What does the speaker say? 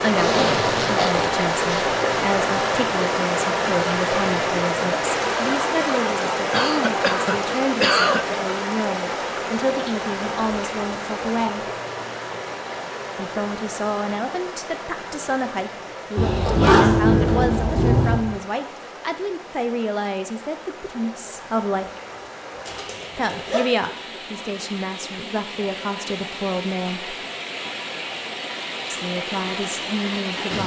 Undoubtedly, replied Chancellor, as with particular grace he poured in the tonic to his lips. But he steadily resisted any impulse to return to the subject of Lady Milord, until the evening had almost worn itself away. And from what he saw an elephant that practised on a pipe, he looked again and found it was a letter from his wife. At length I realized, he said, the bitterness of life. Come, here we are, the station master roughly accosted the poor old man. He replied as he moved the